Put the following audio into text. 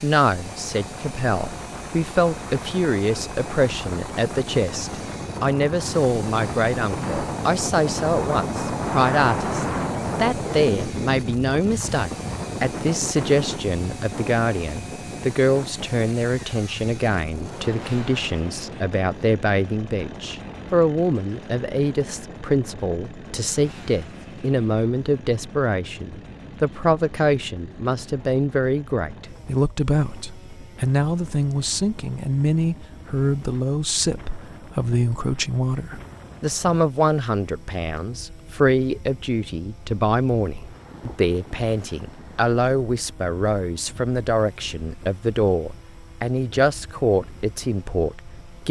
"No," said Capel, who felt a furious oppression at the chest. "I never saw my great-uncle." "I say so at once," cried Artis. "That there may be no mistake." At this suggestion of the guardian, the girls turned their attention again to the conditions about their bathing beach. For a woman of Edith's principle to seek death in a moment of desperation, the provocation must have been very great. They looked about, and now the thing was sinking, and Minnie heard the low sip of the encroaching water. The sum of £100, free of duty to buy mourning. There, panting, a low whisper rose from the direction of the door, and he just caught its import.